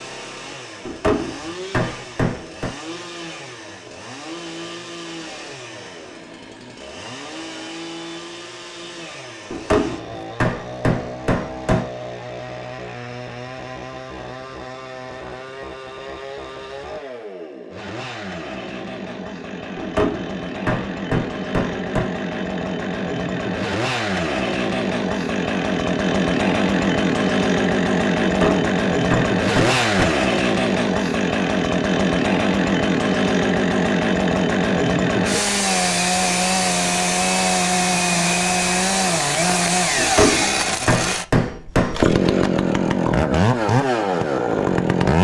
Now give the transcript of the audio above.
(no speech)